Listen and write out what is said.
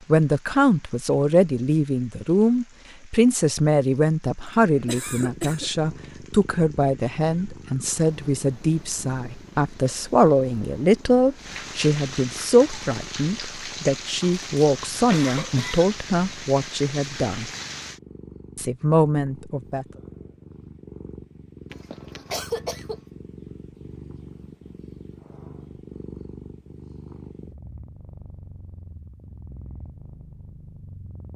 When the Count was already leaving the room, Princess Mary went up hurriedly to Natasha, took her by the hand, and said with a deep sigh, after swallowing a little, she had been so frightened that she woke Sonia and told her what she had done. Decisive moment of battle.